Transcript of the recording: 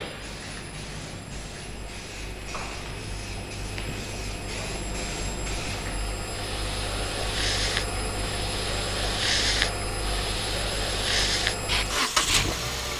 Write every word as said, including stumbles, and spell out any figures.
(no speech)